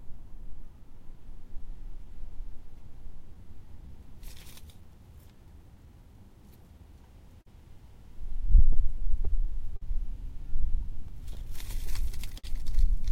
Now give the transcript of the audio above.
(no speech)